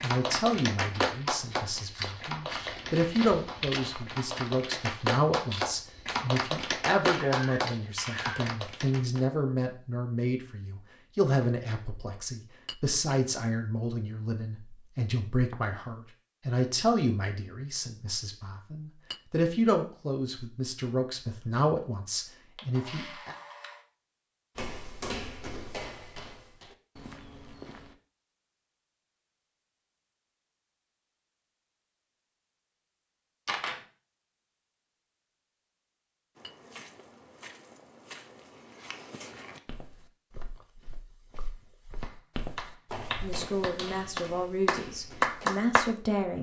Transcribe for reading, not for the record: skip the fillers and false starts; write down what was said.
And I tell you, my dear Synthesis Broken, that if you don't close with Mr. Rokesmith now at once, and if you ever go meddling yourself again with things never meant nor made for you, you'll have an apoplexy, besides iron molding your linen, and you'll break my heart. And I tell you, my dearie, said Mrs. Boffin, that if you don't close with Mr. Rokesmith now at once, and if you... The scroll of the master of all ruses, the master of daring,